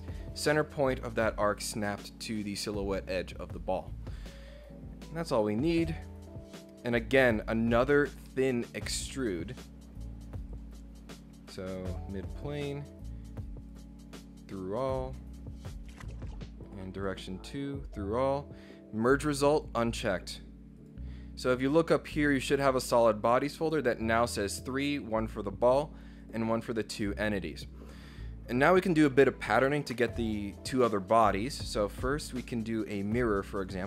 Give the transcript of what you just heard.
center point of that arc snapped to the silhouette edge of the ball. And that's all we need. And again, another thin extrude. So mid-plane, through all, and direction 2, through all. Merge result unchecked. So if you look up here, you should have a solid bodies folder that now says 3, 1 for the ball, and 1 for the 2 entities. And now we can do a bit of patterning to get the 2 other bodies. So first we can do a mirror, for example.